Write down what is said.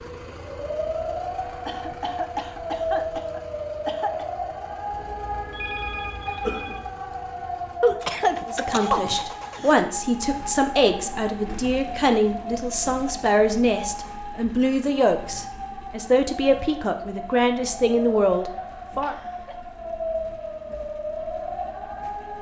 was accomplished. Once he took some eggs out of a dear, cunning little song sparrow's nest and blew the yolks, as though to be a peacock were the grandest thing in the world.